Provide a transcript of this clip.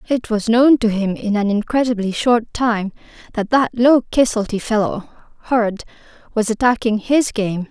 It was known to him in an incredibly short time that low-casualty fellow, Hurd, was attacking his game